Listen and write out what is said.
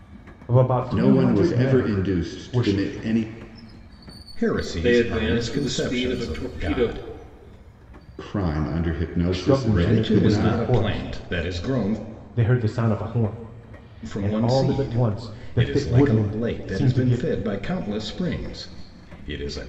of about 300 No one was ever induced to commit any heresies. They advanced with the speed of a torpedo. Crime under hypnosis. Religion is not a plant that is grown. They heard the sound of a horn. From one seed. It is like a lake that has been fed by countless springs. It is a